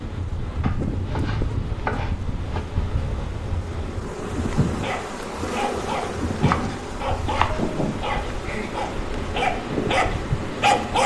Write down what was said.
(no speech)